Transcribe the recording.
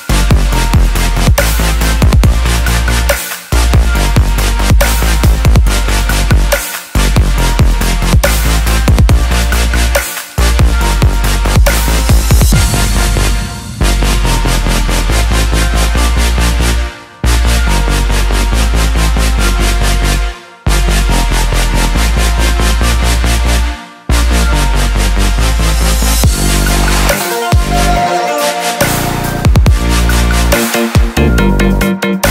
(no speech)